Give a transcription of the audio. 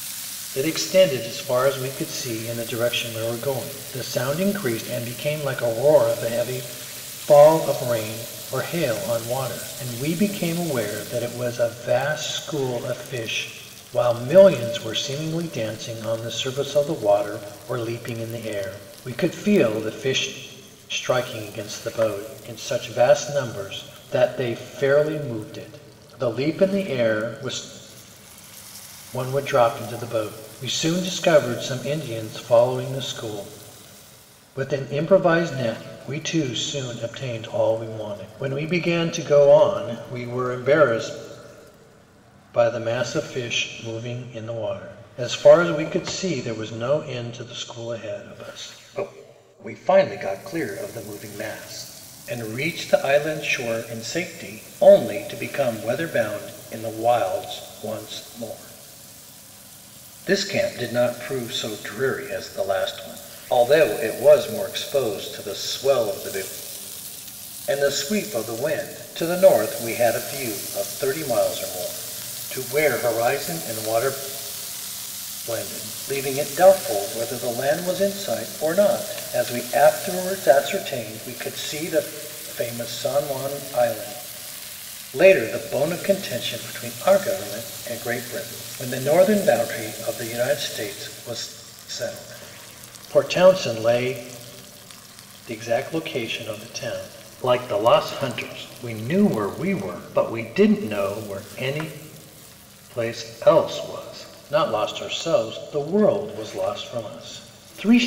It extended as far as we could see in the direction we were going. The sound increased and became like a roar of a heavy fall of rain or hail on water, and we became aware that it was a vast school of fish, while millions were seemingly dancing on the surface of the water or leaping in the air. We could feel the fish striking against the boat in such vast numbers that they fairly moved it. The leap in the air was one would drop into the boat. We soon discovered some Indians following the school. With an improvised net, we too soon obtained all we wanted. When we began to go on, we were embarrassed by the mass of fish moving in the water. As far as we could see, there was no end to the school ahead of us. But we finally got clear of the moving mass and reached the island shore in safety, only to become weather-bound in the wilds once more. This camp did not prove so dreary as the last one, although it was more exposed to the swell of the and the sweep of the wind. To the north we had a view of 30 miles or more, to where horizon and water blended, leaving it doubtful whether the land was in sight or not. As we afterwards ascertained, we could see the famous San Juan Island. Later, the bone of contention between our government and Great Britain, when the northern boundary of the United States was settled. Port Townsend lay the exact location of the town. Like the lost hunters, we knew where we were, but we didn't know where any place else was. Not lost ourselves, the world was lost from us. 3